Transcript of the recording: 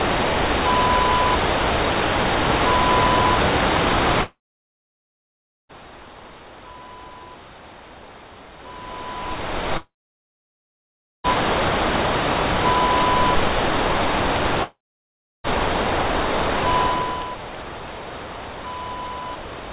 (no speech)